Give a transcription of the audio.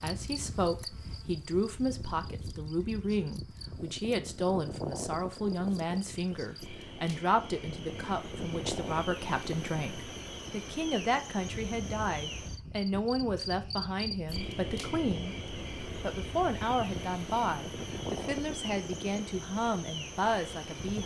As he spoke, he drew from his pocket the ruby ring, which he had stolen from the sorrowful young man's finger, and dropped it into the cup from which the robber captain drank. The king of that country had died, and no one was left behind him but the queen. But before an hour had gone by, the fiddler's head began to hum and buzz like a beehive.